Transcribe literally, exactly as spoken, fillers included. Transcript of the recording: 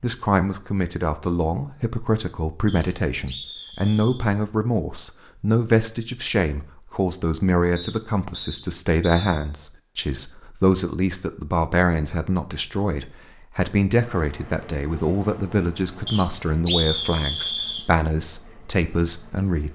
This crime was committed after long, hypocritical premeditation, and no pang of remorse, no vestige of shame, caused those myriads of accomplices to stay their hands. Those at least that the barbarians had not destroyed, had been decorated that day with all that the villagers could muster in the way of flags, banners, tapers, and wreaths.